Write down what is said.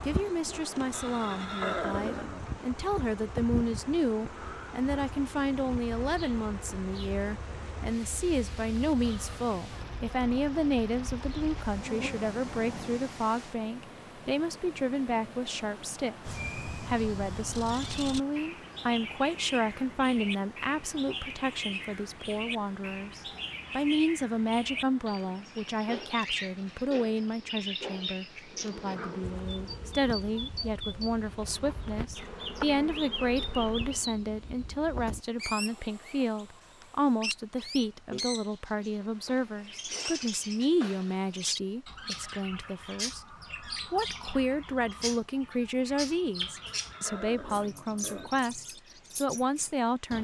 "Give your mistress my salam," he replied, "and tell her that the moon is new, and that I can find only 11 months in the year, and the sea is by no means full. If any of the natives of the Blue Country should ever break through the fog bank, they must be driven back with sharp sticks. Have you read this law, Tourmaline? I am quite sure I can find in them absolute protection for these poor wanderers. By means of a magic umbrella, which I have captured and put away in my treasure chamber," replied the Boolooroo. Steadily, yet with wonderful swiftness, the end of the great bow descended until it rested upon the pink field, almost at the feet of the little party of observers. "Goodness me, your majesty!" exclaimed the first. "What queer, dreadful-looking creatures are these?" Disobey Polychrome's request, so at once they all turned